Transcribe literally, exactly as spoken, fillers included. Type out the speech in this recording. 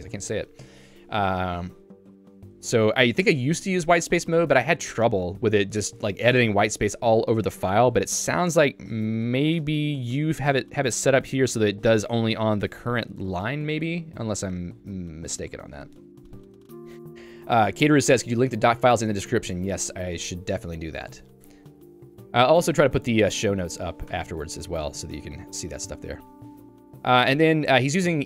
I can't say it. Um, so I think I used to use white space mode, but I had trouble with it just like editing white space all over the file. But it sounds like maybe you have it have it set up here so that it does only on the current line, maybe, unless I'm mistaken on that. Uh, Caterer says, could you link the doc files in the description? Yes, I should definitely do that. I'll also try to put the uh, show notes up afterwards as well so that you can see that stuff there. Uh, and then uh, he's using